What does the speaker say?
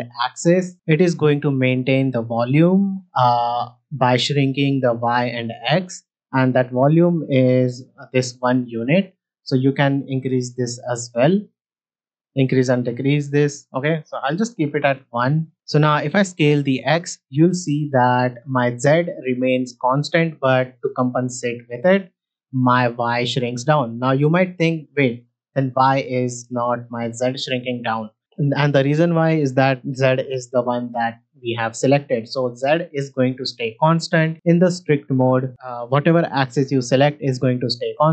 axis. It is going to maintain the volume by shrinking the y and x, and that volume is this 1 unit. So you can increase this as well, increase and decrease this. Okay, so I'll just keep it at 1. So now if I scale the x, you'll see that my z remains constant, but to compensate with it, my y shrinks down. Now you might think, wait, then why is not my z shrinking down? And the reason why is that z is the one that we have selected. So z is going to stay constant in the strict mode. Whatever axis you select is going to stay constant.